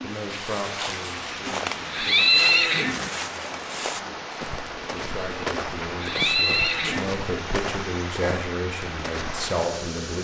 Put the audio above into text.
most proximally described it as being smoke or pictured an exaggeration of itself in the blue